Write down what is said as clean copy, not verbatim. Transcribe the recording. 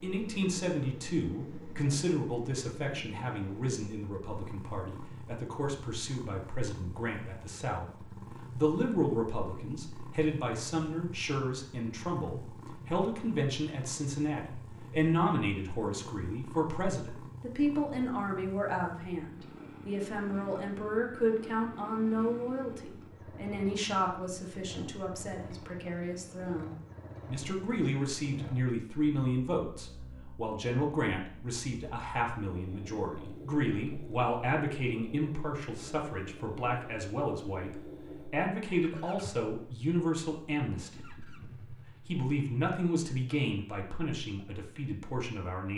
In 1872, considerable disaffection having arisen in the Republican Party at the course pursued by President Grant at the South, the liberal Republicans, headed by Sumner, Schurz, and Trumbull, held a convention at Cincinnati and nominated Horace Greeley for president. The people and army were out of hand. The ephemeral emperor could count on no loyalty, and any shock was sufficient to upset his precarious throne. Mr. Greeley received nearly 3 million votes, while General Grant received a 500,000 majority. Greeley, while advocating impartial suffrage for black as well as white, advocated also universal amnesty. He believed nothing was to be gained by punishing a defeated portion of our nation.